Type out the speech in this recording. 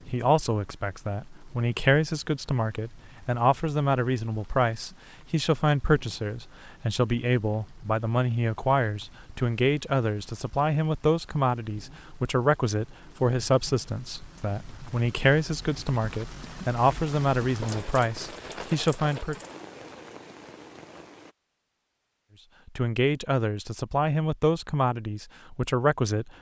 He also expects that, when he carries his goods to market, and offers them at a reasonable price, he shall find purchasers, and shall be able, by the money he acquires, to engage others to supply him with those commodities which are requisite for his subsistence, that, when he carries his goods to market, and offers them at a reasonable price, he shall find purchasers to engage others to supply him with those commodities which are requisite